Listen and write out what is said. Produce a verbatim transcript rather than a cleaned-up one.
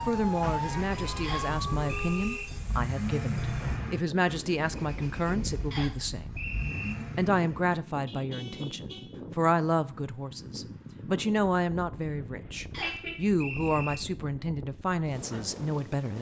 Furthermore, His Majesty has asked my opinion. I have given it. If His Majesty asks my concurrence, it will be the same. And I am gratified by your intention, for I love good horses. But you know I am not very rich. You, who are my superintendent of finances, know it better